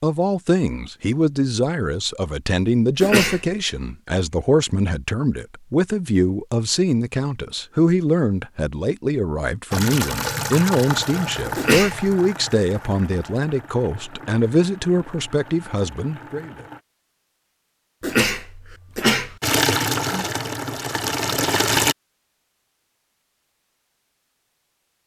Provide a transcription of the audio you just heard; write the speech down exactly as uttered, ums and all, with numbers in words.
Of all things, he was desirous of attending the jollification, as the horseman had termed it, with a view of seeing the Countess, who he learned had lately arrived from England, in her own steamship, for a few weeks' stay upon the Atlantic coast, and a visit to her prospective husband, Greylock.